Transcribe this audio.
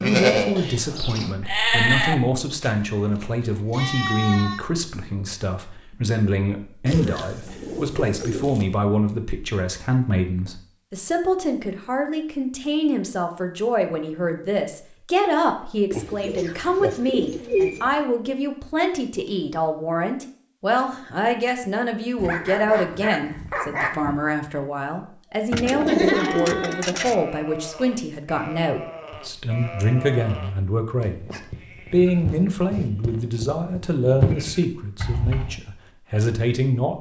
Regret or disappointment when nothing more substantial than a plate of whitey green crisp-looking stuff resembling endive was placed before me by one of the picturesque handmaidens. The simpleton could hardly contain himself for joy when he heard this. "Get up," he exclaimed, "and come with me, and I will give you plenty to eat, I'll warrant." "Well, I guess none of you will get out again," said the farmer after a while, as he nailed a bit of board over the hole by which Squinty had gotten out. And drink again, and were crazed, being inflamed with the desire to learn the secrets of nature, hesitating not